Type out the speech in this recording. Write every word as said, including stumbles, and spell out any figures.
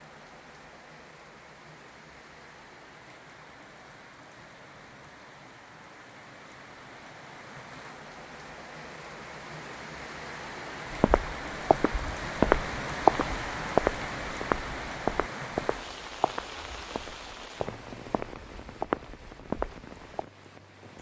(no speech)